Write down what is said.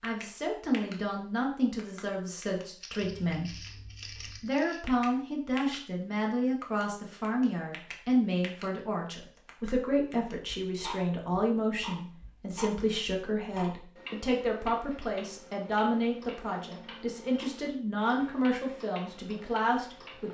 I've certainly done nothing to deserve such treatment." Thereupon he dashed madly across the farmyard and made for the orchard. With a great effort she restrained all emotion and simply shook her head. To take their proper place and dominate the project, disinterested non-commercial films to be classed with